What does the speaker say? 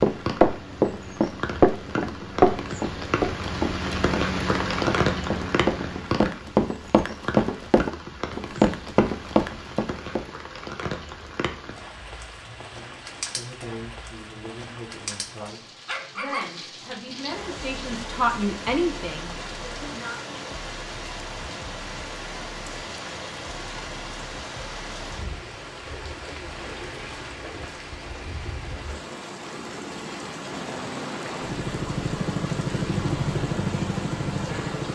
Have these manifestations taught you anything?